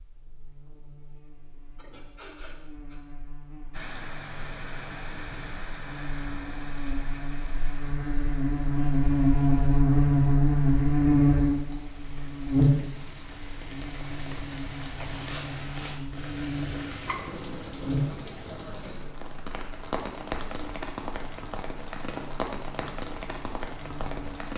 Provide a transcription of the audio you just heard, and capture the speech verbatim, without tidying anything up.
(no speech)